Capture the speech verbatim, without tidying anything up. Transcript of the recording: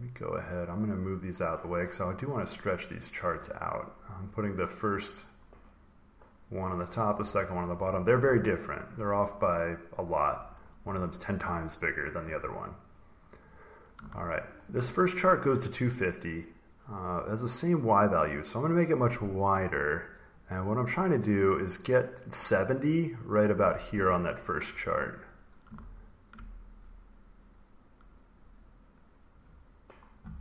Let me go ahead. I'm going to move these out of the way because I do want to stretch these charts out. I'm putting the first one on the top, the second one on the bottom. They're very different. They're off by a lot. One of them's ten times bigger than the other one. All right, this first chart goes to two fifty. Uh, it has the same Y value, so I'm going to make it much wider. And what I'm trying to do is get seventy right about here on that first chart.